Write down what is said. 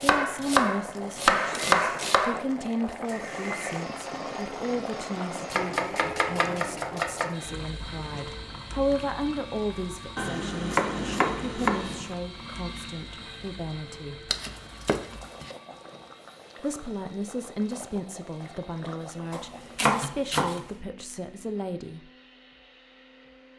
There are some merciless hucksters who contend for a few cents with all the tenacity of terrorist obstinacy and pride. However, under all these vexations, the shopkeeper must show constant urbanity. This politeness is indispensable if the bundle is large, and especially if the purchaser is a lady.